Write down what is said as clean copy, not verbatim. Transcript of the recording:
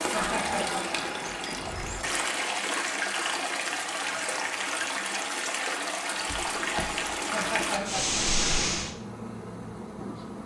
(no speech)